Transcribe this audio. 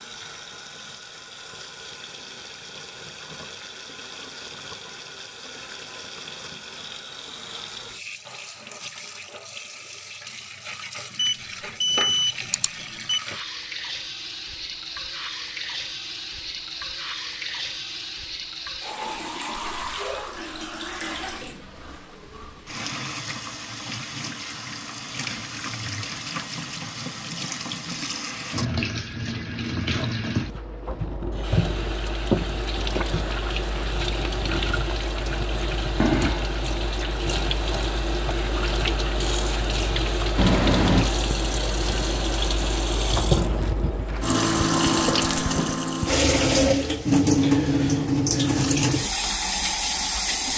(no speech)